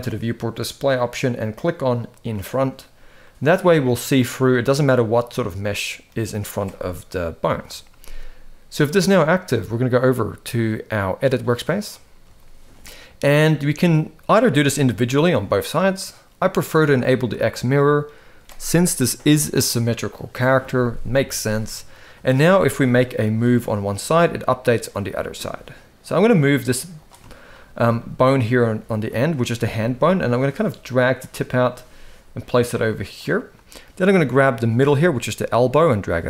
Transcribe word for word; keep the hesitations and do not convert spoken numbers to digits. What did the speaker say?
to the viewport display option and click on in front. That way we'll see through, it doesn't matter what sort of mesh is in front of the bones. So if this is now active, we're going to go over to our edit workspace. And we can either do this individually on both sides. I prefer to enable the X mirror. Since this is a symmetrical character, it makes sense. And now if we make a move on one side, it updates on the other side. So I'm going to move this um, bone here on, on the end, which is the hand bone, and I'm going to kind of drag the tip out and place it over here. Then I'm going to grab the middle here, which is the elbow, and drag it